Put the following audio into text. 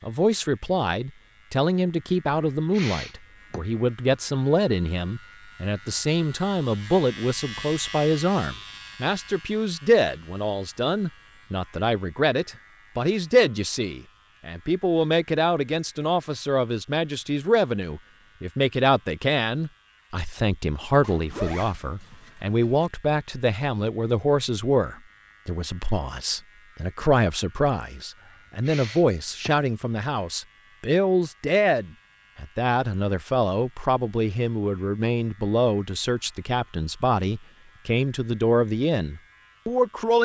A voice replied, telling him to keep out of the moonlight, or he would get some lead in him, and at the same time a bullet whistled close by his arm. "Master Pugh's dead, when all's done. Not that I regret it, but he's dead, you see, and people will make it out against an officer of His Majesty's revenue, if make it out they can." I thanked him heartily for the offer, and we walked back to the hamlet where the horses were. There was a pause, then a cry of surprise, and then a voice shouting from the house, "Bill's dead!" At that, another fellow, probably him who had remained below to search the captain's body, came to the door of the inn. "Poor Crawley